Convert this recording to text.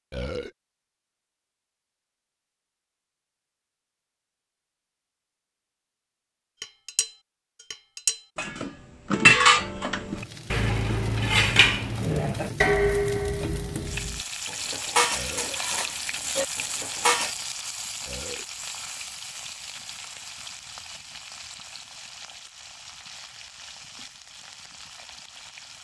(no speech)